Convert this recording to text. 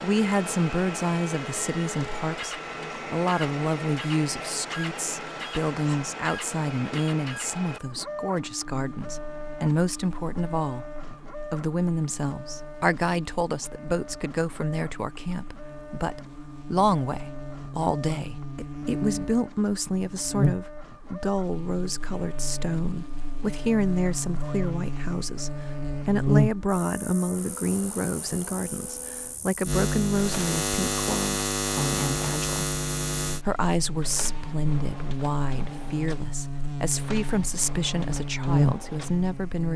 We had some bird's eyes of the cities and parks, a lot of lovely views of streets, buildings, outside and in, and some of those gorgeous gardens. And most important of all, of the women themselves. Our guide told us that boats could go from there to our camp, but long way, all day. It was built mostly of a sort of dull rose-colored stone, with here and there some clear white houses, and it lay abroad among the green groves and gardens, like a broken rosary of pink coral, and agile. Her eyes were splendid, wide, fearless, as free from suspicion as a child's who has never been